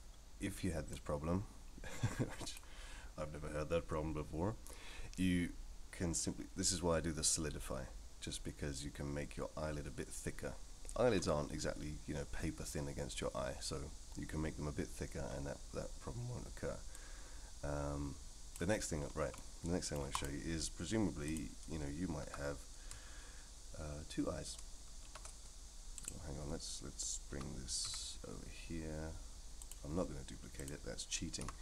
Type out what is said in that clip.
if you had this problem, which I've never had that problem before, you can simply, this is why I do the solidify, just because you can make your eyelid a bit thicker. Eyelids aren't exactly, you know, paper thin against your eye, so you can make them a bit thicker and that problem won't occur. The next thing I want to show you is, presumably, you know, you might have two eyes. Oh, hang on, let's bring this over here. I'm not going to duplicate it, that's cheating.